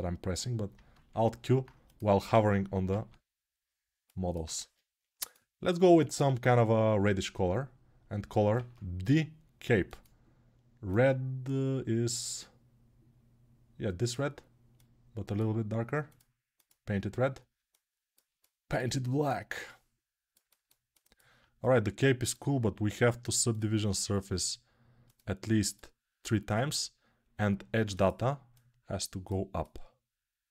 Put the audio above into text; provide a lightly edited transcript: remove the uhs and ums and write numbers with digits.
that I'm pressing, but Alt-Q while hovering on the models. Let's go with some kind of a reddish color and color the cape. Red is, yeah, this red, but a little bit darker. Paint it red. Paint it black. Alright, the cape is cool, but we have to subdivision surface at least 3 times, and edge data has to go up.